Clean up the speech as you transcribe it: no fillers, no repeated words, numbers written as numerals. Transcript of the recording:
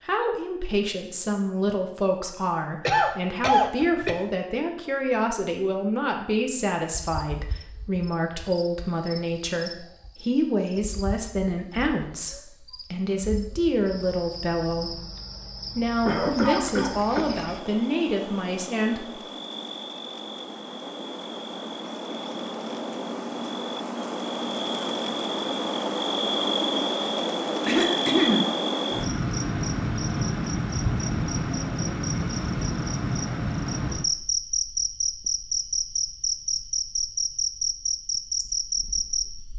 How impatient some little folks are, and how fearful that their curiosity will not be satisfied," remarked Old Mother Nature. "He weighs less than an ounce and is a dear little fellow. Now this is all about the native mice and—"